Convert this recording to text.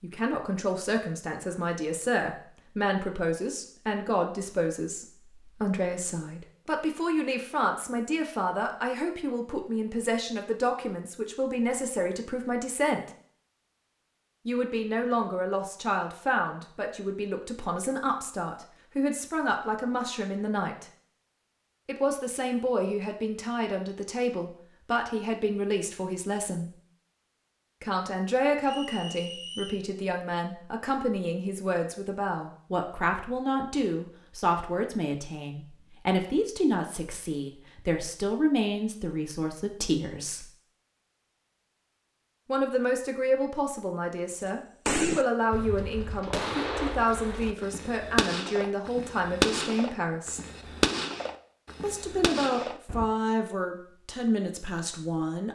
You cannot control circumstances, my dear sir. Man proposes, and God disposes. Andreas sighed. But before you leave France, my dear father, I hope you will put me in possession of the documents which will be necessary to prove my descent. You would be no longer a lost child found, but you would be looked upon as an upstart, who had sprung up like a mushroom in the night. It was the same boy who had been tied under the table, but he had been released for his lesson. Count Andrea Cavalcanti, repeated the young man, accompanying his words with a bow. What craft will not do, soft words may attain. And if these do not succeed, there still remains the resource of tears. One of the most agreeable possible, my dear sir. We will allow you an income of 50,000 livres per annum during the whole time of your stay in Paris. Must have been about 5 or 10 minutes past 1.